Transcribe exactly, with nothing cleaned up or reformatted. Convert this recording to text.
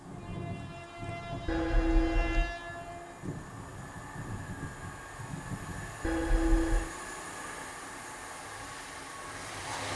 (no speech)